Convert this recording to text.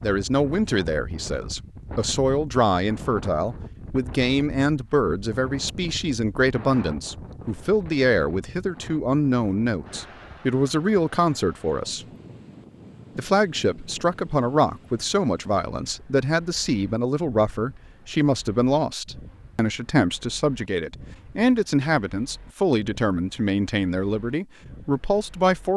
There is no winter there, he says. A soil dry and fertile, with game and birds of every species in great abundance, who filled the air with hitherto unknown notes. It was a real concert for us. The flagship struck upon a rock with so much violence that had the sea been a little rougher, she must have been lost. Spanish attempts to subjugate it, and its inhabitants, fully determined to maintain their liberty, repulsed by